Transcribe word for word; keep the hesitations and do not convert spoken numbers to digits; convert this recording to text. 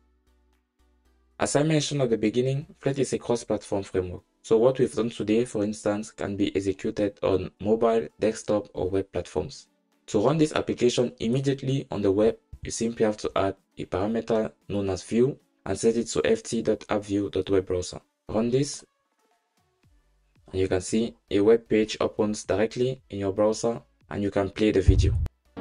As I mentioned at the beginning, Flat is a cross-platform framework. So what we've done today, for instance, can be executed on mobile, desktop, or web platforms. To run this application immediately on the web, you simply have to add a parameter known as view and set it to f t dot app view dot web browser. Run this, and you can see a web page opens directly in your browser, and you can play the video.